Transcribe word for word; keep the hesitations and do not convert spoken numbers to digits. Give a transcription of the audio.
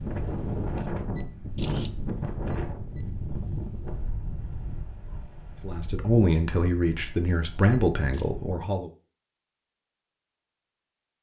This lasted only until he reached the nearest bramble tangle or hollow.